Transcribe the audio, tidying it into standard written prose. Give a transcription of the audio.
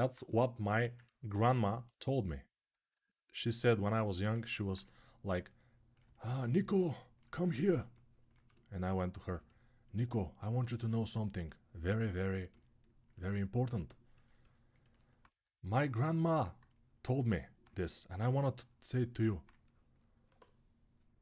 That's what my grandma told me. She said when I was young, she was like, Nico, come here. And I went to her, Nico, I want you to know something very, very, very important. My grandma told me this, and I wanted to say it to you.